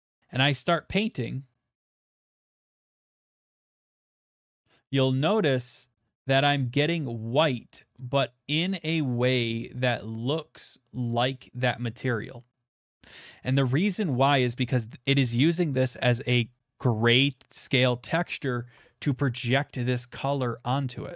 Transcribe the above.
and I start painting, you'll notice that I'm getting white, but in a way that looks like that material. And the reason why is because it is using this as a grayscale texture to project this color onto it.